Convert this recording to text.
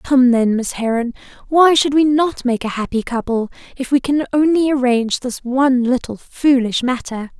Come then, Miss Heron, why should we not make a happy couple, if we can only arrange this one little foolish matter?"